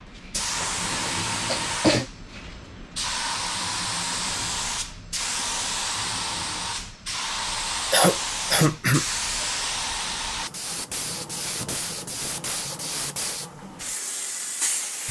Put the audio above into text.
(no speech)